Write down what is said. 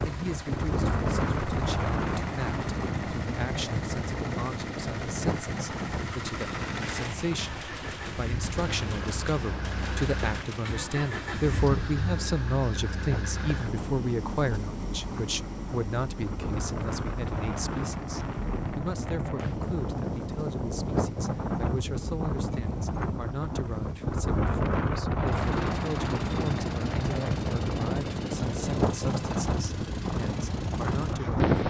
and he is reduced from subject to chair to act through the action of sensible objects of his senses into the act of sensation, by instruction or discovery to the act of understanding. Therefore we have some knowledge of things even before we acquire knowledge, which would not be the case unless we had innate species. We must therefore conclude that the intelligible species, by which our soul understands, are not derived from separate forms. Therefore the intelligible forms of our intellect are derived from some separate substances, hence are not derived from